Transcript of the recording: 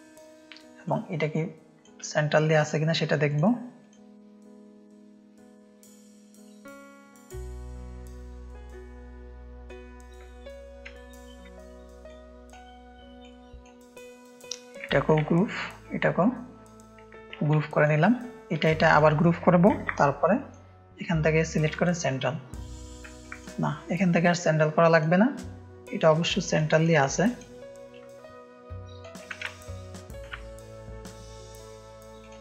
এবং এটা কি সেন্ট্রাল দিয়ে আছে কিনা সেটা দেখব। এটাকেও গ্রুপ করে নিলাম। এটা আবার গ্রুপ করব, তারপরে এখান থেকে সিলেক্ট করে সেন্ট্রাল। না, এখান থেকে আর সেন্ট্রাল করা লাগবে না, এটা অবশ্য সেন্ট্রালি আছে।